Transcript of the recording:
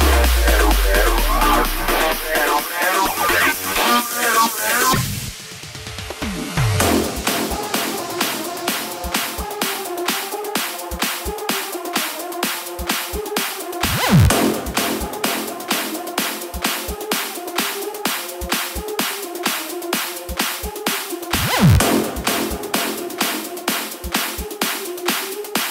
(no speech)